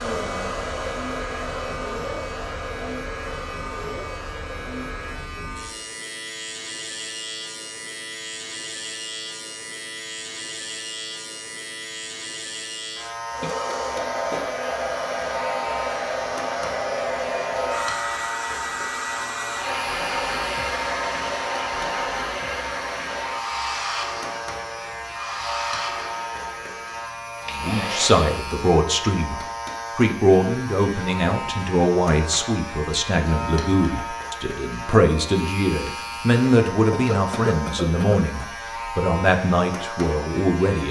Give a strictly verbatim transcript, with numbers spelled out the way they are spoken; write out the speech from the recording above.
Each side of the broad stream, creek broadened, opening out into a wide sweep of a stagnant lagoon, stood and praised and jeered men that would have been our friends in the morning, but on that night were already